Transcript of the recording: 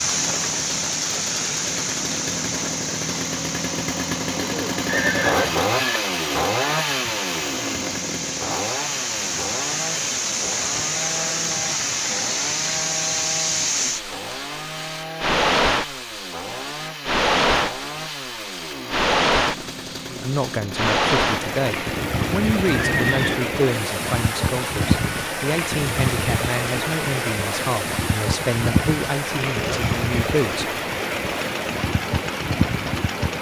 I'm not going to make 50 today. When you read the notable doings of famous golfers, the 18 handicap man has no envy in his heart and will spend the full 80 minutes in new boots.